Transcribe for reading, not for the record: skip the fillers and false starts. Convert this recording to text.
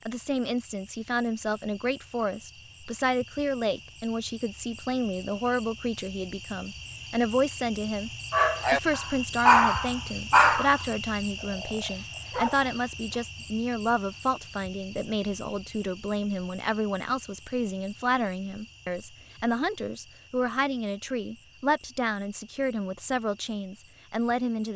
At the same instant he found himself in a great forest, beside a clear lake, in which he could see plainly the horrible creature he had become, and a voice said to him. At first Prince Darling had thanked him, but after a time he grew impatient, and thought it must be just mere love of fault-finding that made his old tutor blame him when everyone else was praising and flattering him. And the hunters, who were hiding in a tree, leapt down and secured him with several chains, and led him into